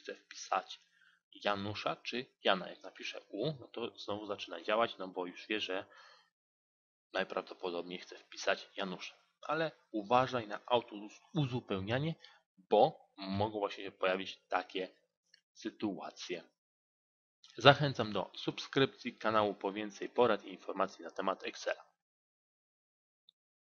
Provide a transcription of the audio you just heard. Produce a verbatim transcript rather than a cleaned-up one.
chcę wpisać Janusza czy Jana. Jak napiszę U, no to znowu zaczyna działać, no bo już wie, że najprawdopodobniej chcę wpisać Janusza. Ale uważaj na auto-uzupełnianie, bo mogą właśnie się pojawić takie sytuacje. Zachęcam do subskrypcji kanału po więcej porad i informacji na temat Excela.